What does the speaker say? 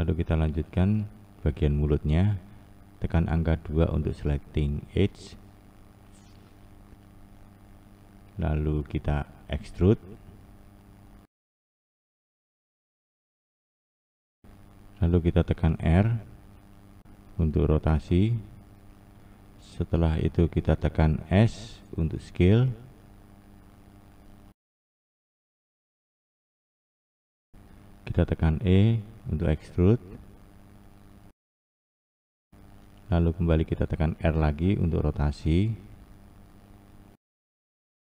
Lalu kita lanjutkan bagian mulutnya. Tekan angka 2 untuk selecting edge. Lalu kita extrude. Lalu kita tekan R untuk rotasi. Setelah itu kita tekan S untuk scale. Kita tekan E untuk extrude. Lalu kembali kita tekan R lagi untuk rotasi.